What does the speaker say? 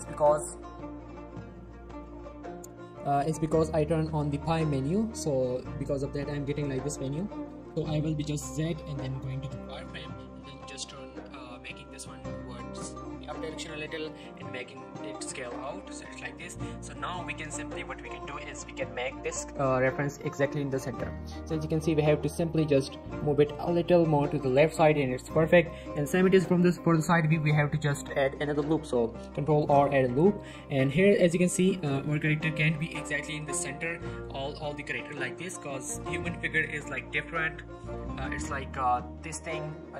It's because I turn on the pie menu, so because of that I'm getting like this menu. So I will be just Z and then going to the wireframe and then just turn making this one towards the up direction a little and making it scale out, so it's like this. So now we can simply, what we can do is we can make this reference exactly in the center. So as you can see, we have to simply just move it a little more to the left side and it's perfect. And same it is from this, for the side view we have to just add another loop, so Control R, add a loop. And here as you can see, our character can't be exactly in the center, all the character like this, because human figure is like different. It's like this thing,